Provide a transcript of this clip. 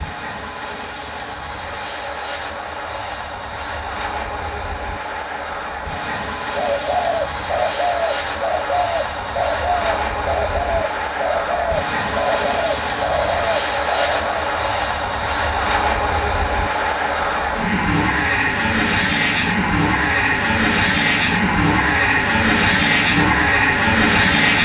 (no speech)